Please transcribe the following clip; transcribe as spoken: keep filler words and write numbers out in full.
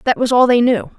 That was all they knew.